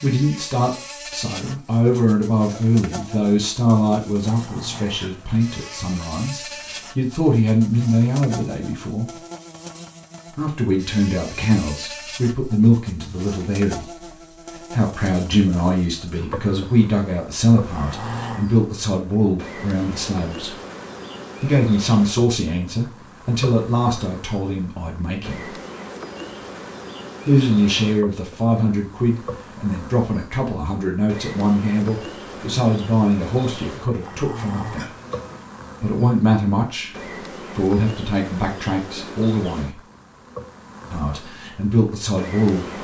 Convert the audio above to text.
We didn't start so. Over and above early, though Starlight was up as fresh as paint at sunrise. You'd thought he hadn't ridden a yard the day before. After we'd turned out the cows, we put the milk into the little dairy. How proud Jim and I used to be, because we dug out the cellar part and built the sod wall around the slabs. He gave me some saucy answer, until at last I told him I'd make him. Losing your share of the 500 quid and then dropping a couple of 100 notes at one gamble, besides buying the horse you could have took for nothing. But it won't matter much, for we'll have to take back tracks all the way. And built the sod wall